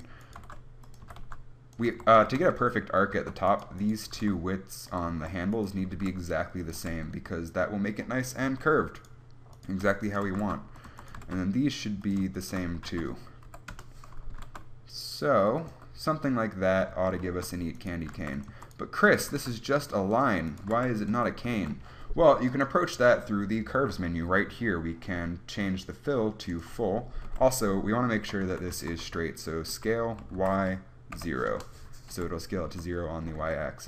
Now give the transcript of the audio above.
To get a perfect arc at the top, these two widths on the handles need to be exactly the same, because that will make it nice and curved, exactly how we want. And then these should be the same too. So something like that ought to give us a neat candy cane. But Chris, this is just a line. Why is it not a cane? Well, you can approach that through the curves menu right here. We can change the fill to full. Also, we want to make sure that this is straight, so scale Y 0. So it'll scale it to 0 on the y-axis.